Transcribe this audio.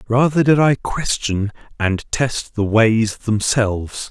Rather did I question and test the ways themselves.